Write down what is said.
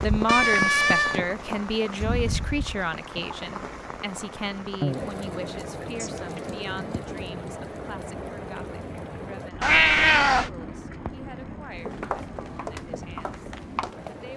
The modern spectre can be a joyous creature on occasion, as he can be when he wishes fearsome beyond the dreams of classic Gothic revenants he had acquired with in his hands. They